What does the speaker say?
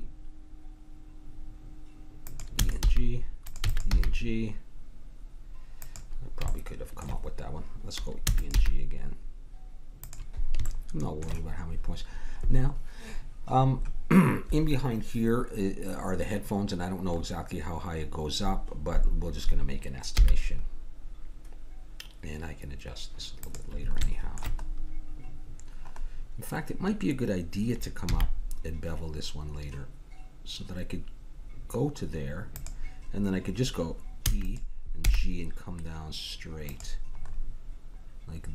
E and G. I probably could have come up with that one. Let's go E and G again. I'm not worried about how many points. Now, in behind here are the headphones, and I don't know exactly how high it goes up, but we're just going to make an estimation. And I can adjust this a little bit later anyhow. In fact, it might be a good idea to come up and bevel this one later so that I could go to there, and then I could just go E and G and come down straight like